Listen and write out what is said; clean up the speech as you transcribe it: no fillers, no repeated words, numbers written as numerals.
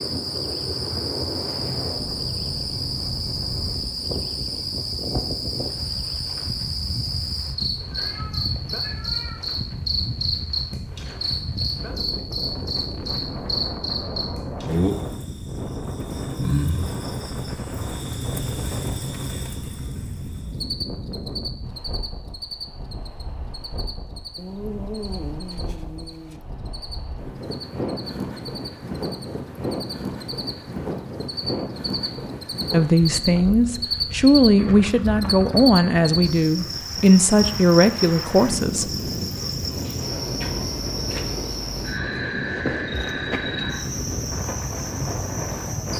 Of these things, surely we should not go on as we do in such irregular courses.